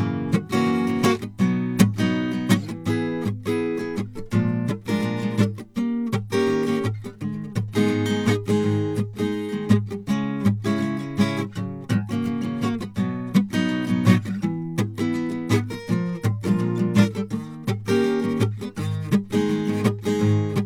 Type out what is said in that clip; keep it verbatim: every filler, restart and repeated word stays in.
(no speech)